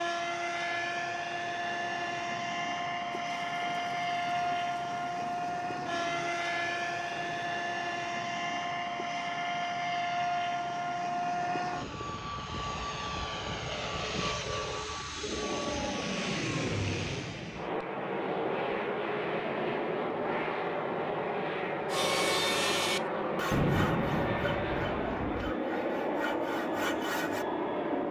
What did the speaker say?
(no speech)